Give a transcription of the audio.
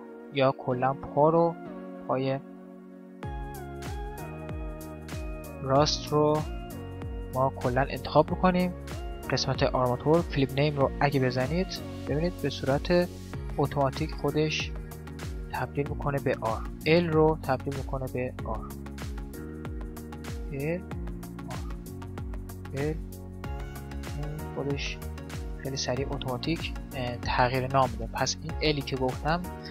یا کلا پا رو، پای راست رو ما کلا انتخاب بکنیم. قسمت آرماتور فلیپ نیم رو اگه بزنید ببینید به صورت اتوماتیک خودش تبدیل میکنه به آر. ال رو تبدیل میکنه به آر. ال خودش خیلی سریع اتوماتیک تغییر نام میده. پس این الی که گفتم